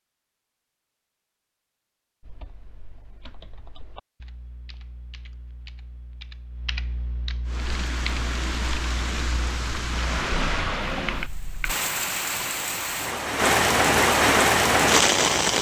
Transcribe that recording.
(no speech)